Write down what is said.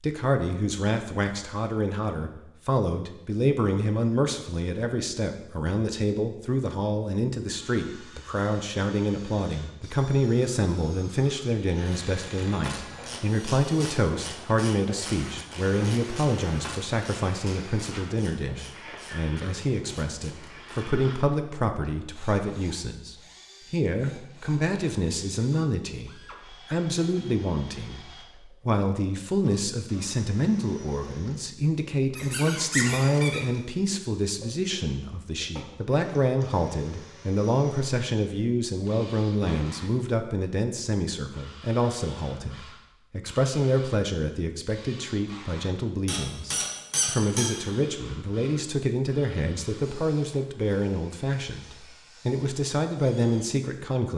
Dick Hardy, whose wrath waxed hotter and hotter, followed, belaboring him unmercifully at every step, around the table, through the hall, and into the street, the crowd shouting and applauding. The company reassembled and finished their dinner as best they might. In reply to a toast, Hardy made a speech, wherein he apologized for sacrificing the principal dinner dish, and, as he expressed it, for putting public property to private uses. Here, combativeness is a nullity, absolutely wanting, while the fullness of the sentimental organs indicate at once the mild and peaceful disposition of the sheep. The black ram halted, and the long procession of ewes and well-grown lambs moved up in a dense semicircle, and also halted, expressing their pleasure at the expected treat by gentle bleatings. From a visit to Richmond, the ladies took it into their heads that the parlors looked bare and old-fashioned, and it was decided by them in secret conclave